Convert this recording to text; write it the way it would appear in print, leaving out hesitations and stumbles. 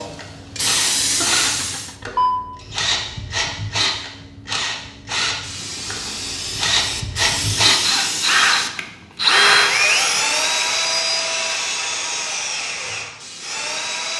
(no speech)